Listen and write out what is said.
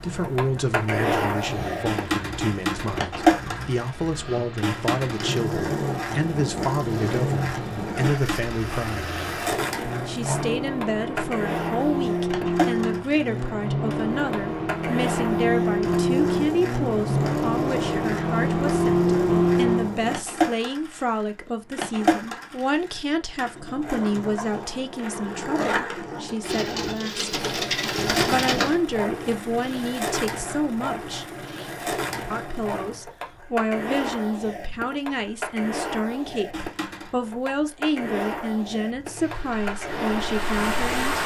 Different worlds of imagination evolved in the two men's minds. Theophilus Waldron thought of the children, and of his father, the governor, and of the family pride. She stayed in bed for a whole week, and the greater part of another, missing thereby 2 candy pools upon which her heart was set, in the best sleighing frolic of the season. "One can't have company without taking some trouble," she said at last. "But I wonder if one need take so much." Hot pillows, while visions of pounding ice and stirring cake, of Will's anger and Janet's surprise when she found her in